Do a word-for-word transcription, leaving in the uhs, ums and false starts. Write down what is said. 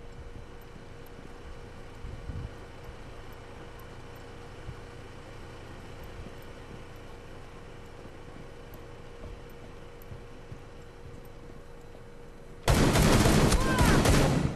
(no speech)